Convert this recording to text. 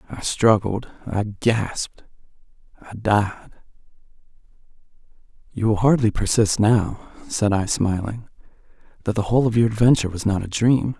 I struggled. I gasped. I died. "You will hardly persist now," said I, smiling, "that the whole of your adventure was not a dream.